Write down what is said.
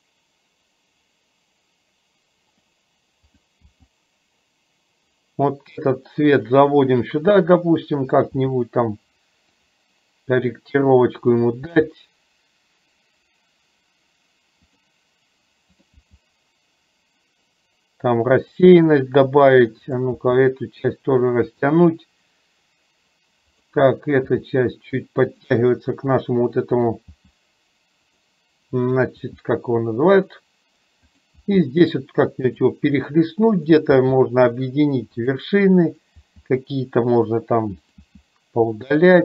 Вот этот цвет заводим сюда, допустим, как-нибудь там корректировочку ему дать. Там рассеянность добавить. А ну-ка, эту часть тоже растянуть. Так, эта часть чуть подтягивается к нашему вот этому, значит, как его называют. И здесь вот как-нибудь его перехлестнуть, где-то можно объединить вершины, какие-то можно там поудалять.